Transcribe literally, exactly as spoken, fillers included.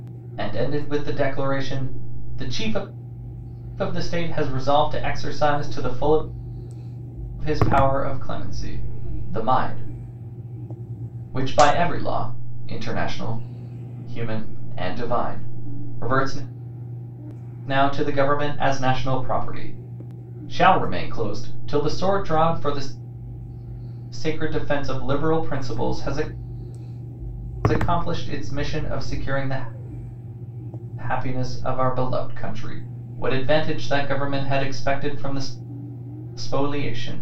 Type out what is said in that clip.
and ended with the declaration, "The Chief of the State has resolved to exercise to the full of his power of clemency, the mind, which by every law, international, human, and divine, reverts now to the government as national property, shall remain closed till the sword drawn for the sacred defense of liberal principles has accomplished its mission of securing the happiness of our beloved country. What advantage that government had expected from the spoliation